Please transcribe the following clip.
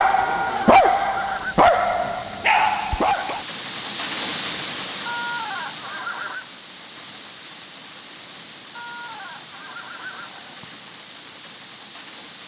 (no speech)